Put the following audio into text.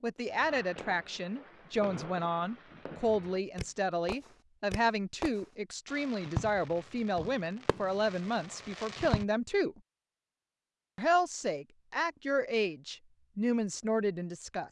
With the added attraction, Jones went on, coldly and steadily, of having 2 extremely desirable female women for 11 months before killing them too. For hell's sake, act your age, Newman snorted in disgust.